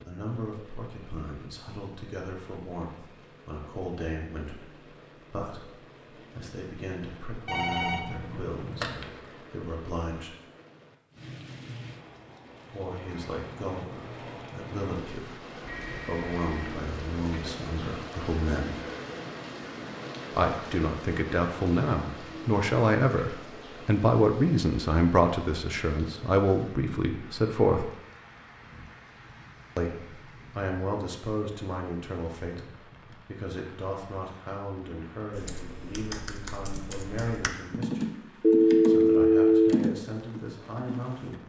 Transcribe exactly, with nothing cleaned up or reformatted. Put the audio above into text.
A number of porcupines huddled together for warmth on a cold day in winter, but as they began to prick one another with their quills, they were obliged. Or he is like Gulliver at Lilliput, overwhelmed by an enormous number of little men. I do not think it doubtful now, nor shall I ever, and by what reasons I am brought to this assurance I will briefly set forth. I am well disposed to mine eternal fate, because it doth not hound and herd, but leaveth me time for merriment and mischief, so that I have today ascended this high mountain,